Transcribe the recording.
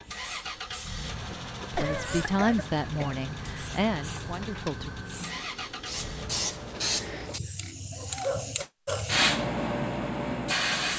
Crispy times that morning, and wonderful to